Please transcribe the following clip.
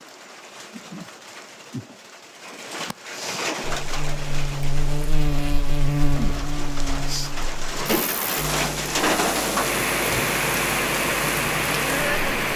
(no speech)